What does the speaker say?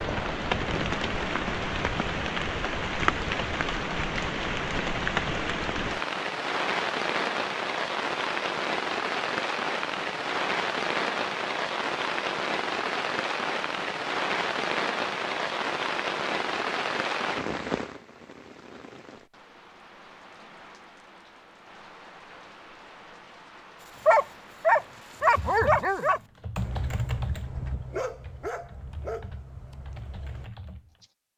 (no speech)